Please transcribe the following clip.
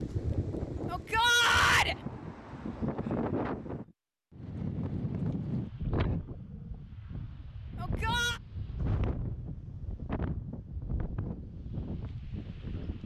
Oh, God! Oh, God!